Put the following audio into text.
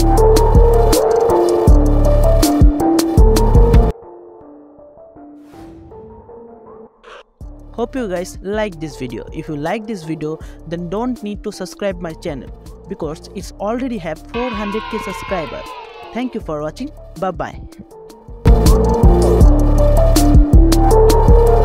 Hope you guys like this video. If you like this video, then don't need to subscribe my channel because it's already have 400k subscribers. Thank you for watching. Bye bye.